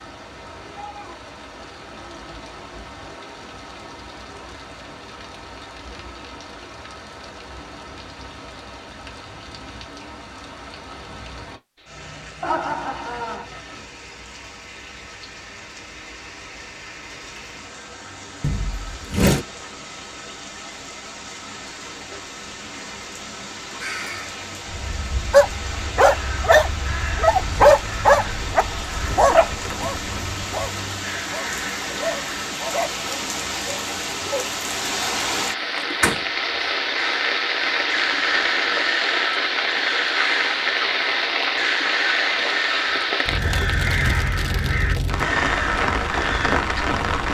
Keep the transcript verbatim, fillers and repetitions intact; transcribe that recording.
(no speech)